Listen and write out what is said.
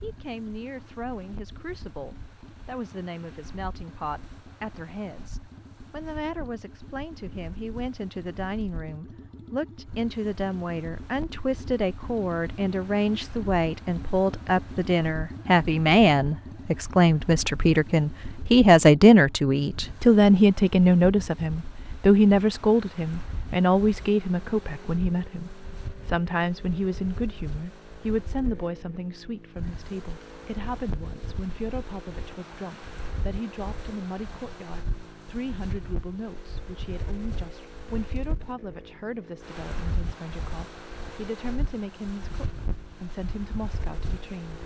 He came near throwing his crucible, that was the name of his melting pot, at their heads. When the matter was explained to him, he went into the dining room, looked into the dumbwaiter, untwisted a cord, and arranged the weight, and pulled up the dinner. "Happy man!" exclaimed Mr. Peterkin. "He has a dinner to eat." Till then he had taken no notice of him, though he never scolded him, and always gave him a kopeck when he met him. Sometimes, when he was in good humor, he would send the boy something sweet from his table. It happened once, when Fyodor Pavlovitch was drunk, that he dropped in the muddy courtyard 300-ruble notes, which he had only just. When Fyodor Pavlovitch heard of this development in Smerdjakov, he determined to make him his cook, and sent him to Moscow to be trained.